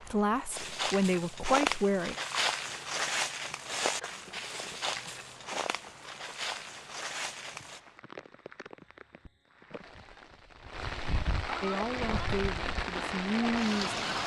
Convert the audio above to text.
At last, when they were quite weary, they all went gaily to this new music.